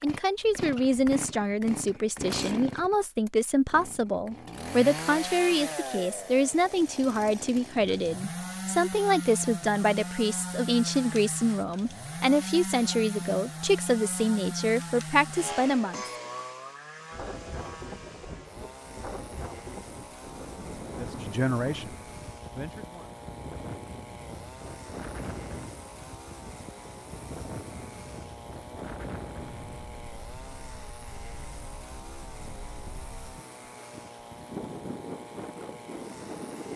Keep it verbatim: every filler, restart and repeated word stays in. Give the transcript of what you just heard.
In countries where reason is stronger than superstition, we almost think this impossible. Where the contrary is the case, there is nothing too hard to be credited. Something like this was done by the priests of ancient Greece and Rome, and a few centuries ago, tricks of the same nature were practiced by the monks. This degeneration. Venture